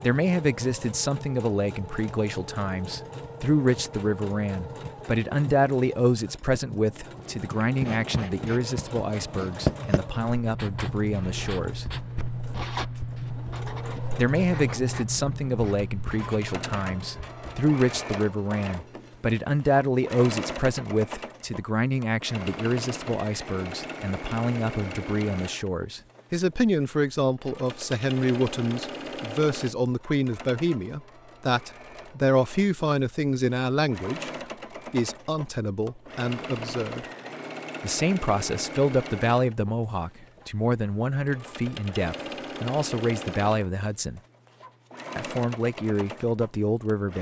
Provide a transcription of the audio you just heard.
There may have existed something of a lake in pre-glacial times, through which the river ran, but it undoubtedly owes its present width to the grinding action of the irresistible icebergs and the piling up of debris on the shores. There may have existed something of a lake in pre-glacial times, through which the river ran, but it undoubtedly owes its present width to the grinding action of the irresistible icebergs and the piling up of debris on the shores. His opinion, for example, of Sir Henry Wotton's verses on the Queen of Bohemia, that there are few finer things in our language, is untenable and absurd. The same process filled up the valley of the Mohawk to more than 100 feet in depth, and also raised the valley of the Hudson. That formed Lake Erie filled up the old river